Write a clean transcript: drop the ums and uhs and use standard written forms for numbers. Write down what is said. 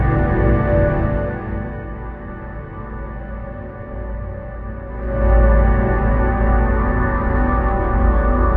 (no speech)